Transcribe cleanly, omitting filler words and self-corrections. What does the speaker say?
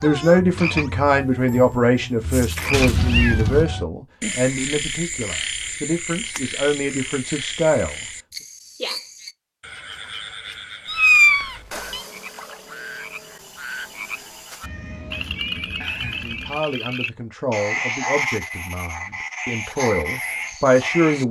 There is no difference in kind between the operation of first cause in the universal and in the particular. The difference is only a difference of scale. Yeah. Entirely under the control of the object of mind, the employer, by assuring the